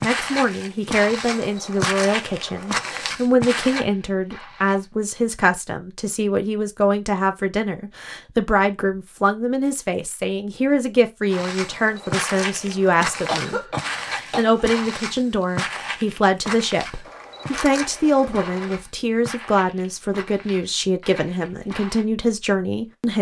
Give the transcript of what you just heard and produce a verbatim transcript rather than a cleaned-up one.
Next morning he carried them into the royal kitchen, and when the king entered, as was his custom, to see what he was going to have for dinner, the bridegroom flung them in his face, saying, "Here is a gift for you in return for the services you asked of me." And opening the kitchen door, he fled to the ship. He thanked the old woman with tears of gladness for the good news she had given him, and continued his journey.